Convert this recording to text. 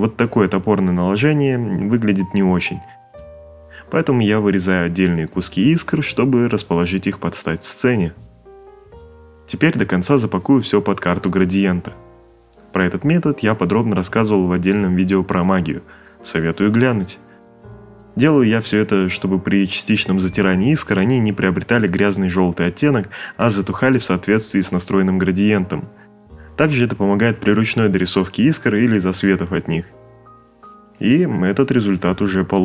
Вот такое топорное наложение выглядит не очень. Поэтому я вырезаю отдельные куски искр, чтобы расположить их под стать сцене. Теперь до конца запакую все под карту градиента. Про этот метод я подробно рассказывал в отдельном видео про магию. Советую глянуть. Делаю я все это, чтобы при частичном затирании искр они не приобретали грязный желтый оттенок, а затухали в соответствии с настроенным градиентом. Также это помогает при ручной дорисовке искр или засветов от них. И этот результат уже получен.